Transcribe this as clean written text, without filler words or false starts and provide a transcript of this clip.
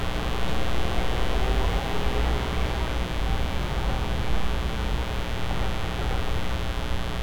(no speech)